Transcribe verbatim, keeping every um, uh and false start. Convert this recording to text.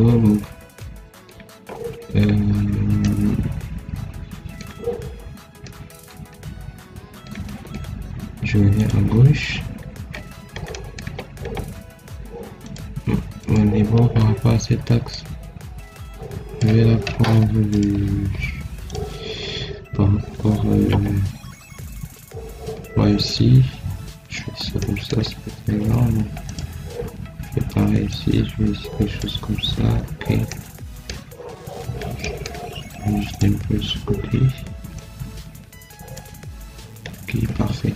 Um, Julia à gauche. Au niveau par rapport à cet axe, je vais la prendre le... par rapport euh... moi ici. Je fais ça comme ça, c'est pas très énorme. Je fais pareil ici, je vais essayer quelque chose comme ça. Ok. Je vais juste un peu ce côté. Ok, parfait.